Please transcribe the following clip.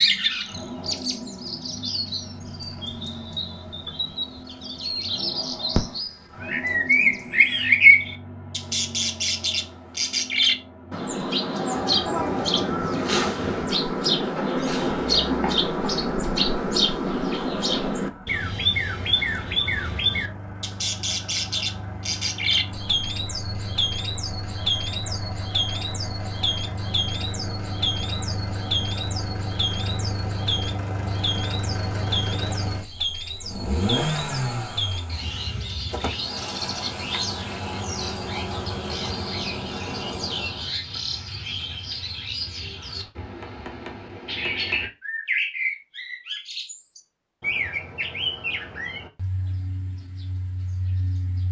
(no speech)